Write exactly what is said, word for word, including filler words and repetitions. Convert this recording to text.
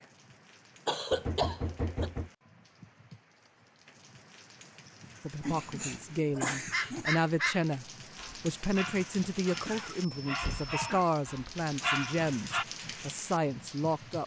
of Hippocrates, Galen, an avid chenna, which penetrates into the occult influences of the stars and plants and gems, a science locked up